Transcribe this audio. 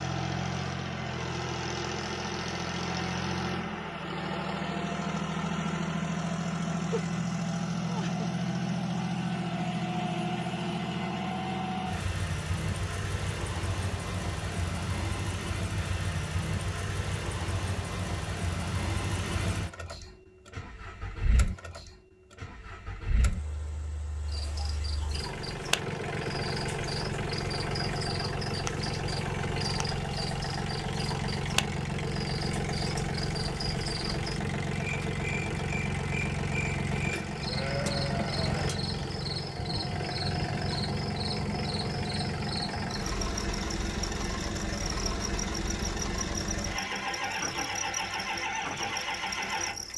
(no speech)